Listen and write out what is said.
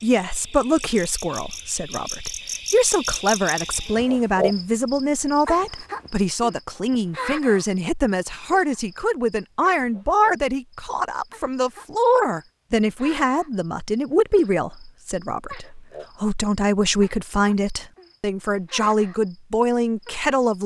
Yes, but look here, Squirrel, said Robert. You're so clever at explaining about invisibleness and all that. But he saw the clinging fingers and hit them as hard as he could with an iron bar that he caught up from the floor. Then if we had the mutton, it would be real, said Robert. Oh, don't I wish we could find it. For a jolly good boiling kettle of